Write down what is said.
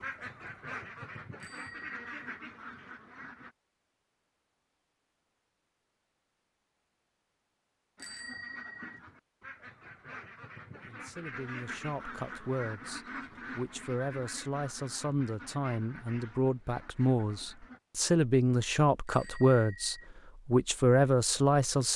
Consider being the sharp-cut words, which forever slice asunder time and the broad-backed moors. Syllabing the sharp-cut words, which forever slice asunder